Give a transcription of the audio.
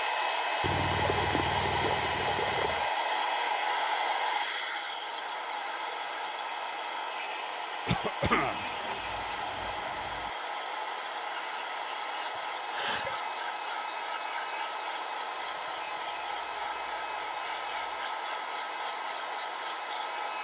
(no speech)